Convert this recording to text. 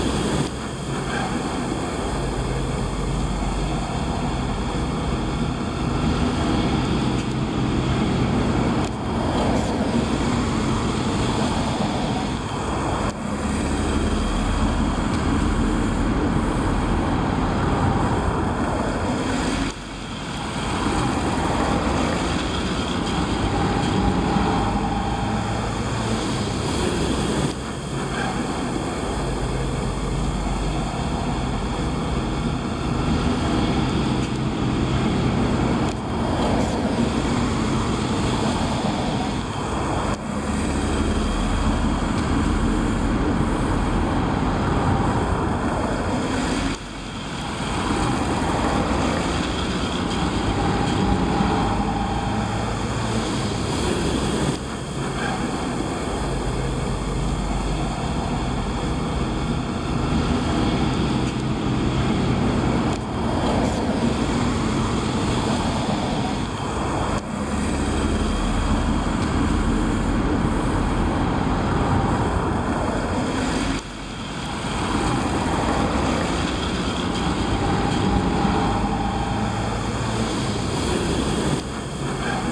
(no speech)